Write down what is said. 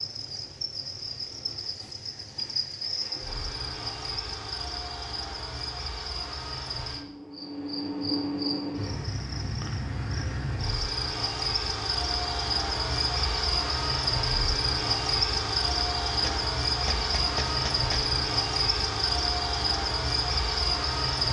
(no speech)